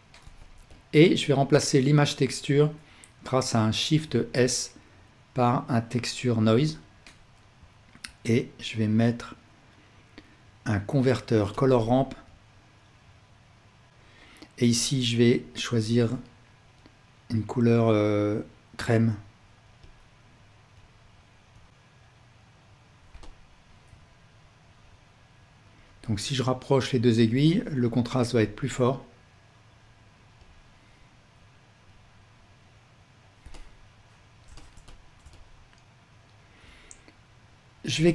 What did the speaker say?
Et je vais remplacer l'image texture grâce à un Shift S par un Texture Noise. Et je vais mettre un converteur Color Ramp. Et ici, je vais choisir une couleur crème. Donc si je rapproche les deux aiguilles, le contraste va être plus fort. Je vais